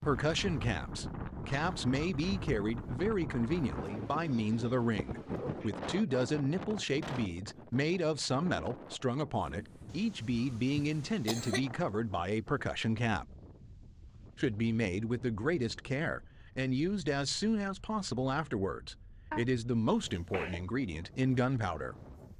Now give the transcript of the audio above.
Percussion caps. Caps may be carried very conveniently by means of a ring, with 24 nipple-shaped beads made of some metal strung upon it, each bead being intended to be covered by a percussion cap. Should be made with the greatest care and used as soon as possible afterwards. It is the most important ingredient in gunpowder.